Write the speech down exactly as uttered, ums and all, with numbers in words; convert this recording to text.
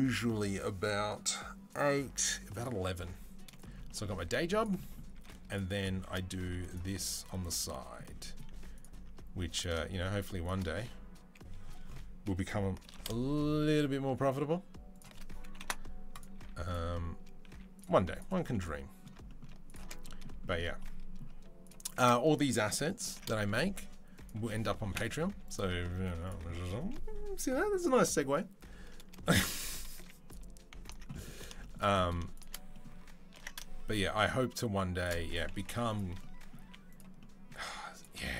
usually about eight, about eleven. So I've got my day job, and then I do this on the side, which, uh, you know, hopefully one day will become a little bit more profitable. Um, one day, one can dream. But yeah, uh, all these assets that I make will end up on Patreon. So, you know, see that? That's a nice segue. um, but yeah, I hope to one day, yeah, become, yeah,